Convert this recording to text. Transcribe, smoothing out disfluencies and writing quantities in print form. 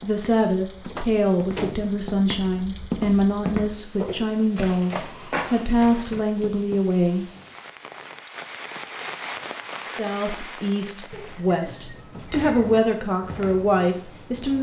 The Sabbath, pale with September sunshine, and monotonous with chiming bells, had passed languidly away. South, east, west. To have a weathercock for a wife is to